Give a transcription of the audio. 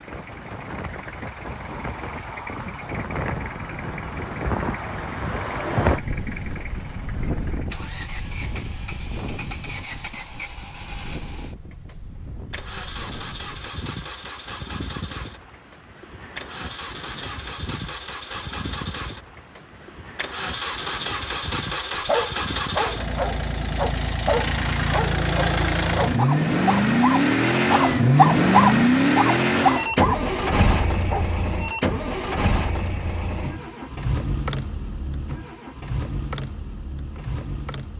(no speech)